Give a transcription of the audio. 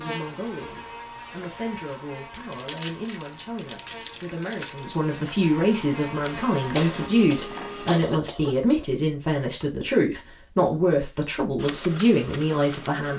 the Mongolians, and the centre of all power lay in inland China, with Americans one of the few races of mankind unsubdued, and it must be admitted, in fairness to the truth, not worth the trouble of subduing in the eyes of the Han